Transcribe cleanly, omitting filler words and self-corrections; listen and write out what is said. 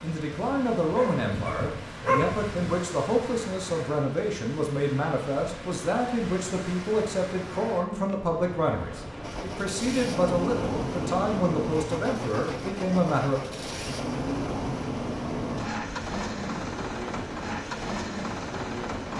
In the decline of the Roman Empire, the epoch in which the hopelessness of renovation was made manifest was that in which the people accepted corn from the public granaries. It preceded but a little the time when the post of emperor became a matter of...